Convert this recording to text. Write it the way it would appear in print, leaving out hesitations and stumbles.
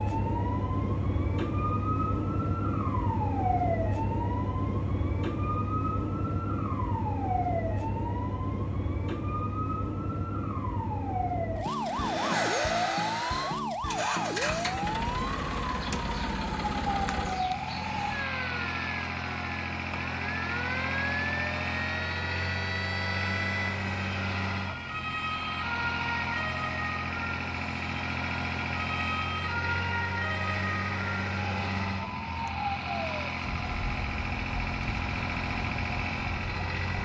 (no speech)